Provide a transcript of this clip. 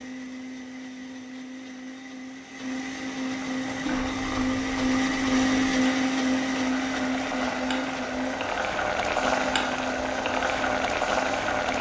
(no speech)